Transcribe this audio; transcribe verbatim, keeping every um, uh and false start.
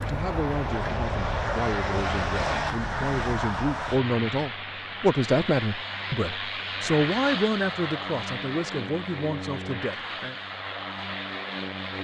To have a Roger have a wire version red and wire version blue, or none at all, what does that matter? Well, so why run after the cross at the risk of working oneself to death?